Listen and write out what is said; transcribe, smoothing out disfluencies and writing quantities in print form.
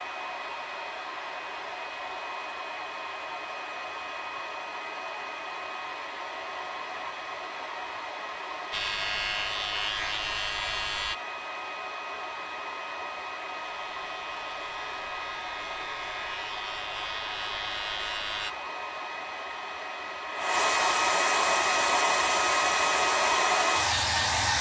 (no speech)